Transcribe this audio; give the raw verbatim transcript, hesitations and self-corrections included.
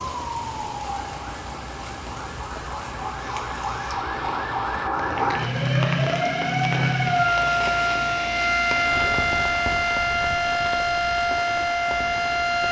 (no speech)